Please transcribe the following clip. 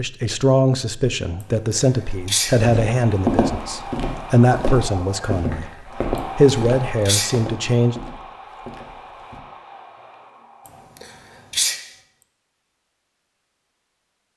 A strong suspicion that the centipede had had a hand in the business, and that person was Connery. His red hair seemed to change.